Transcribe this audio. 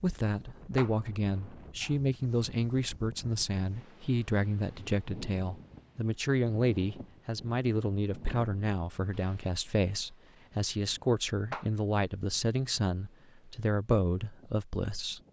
With that they walk again, she making those angry spurts in the sand, he dragging that dejected tail. The mature young lady has mighty little need of powder now for her downcast face, as he escorts her in the light of the setting sun to their abode of bliss.